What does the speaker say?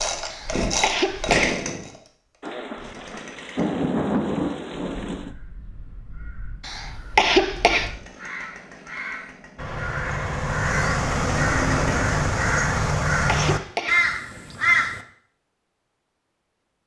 (no speech)